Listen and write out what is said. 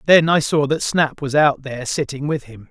Then I saw that Snap was out there sitting with him.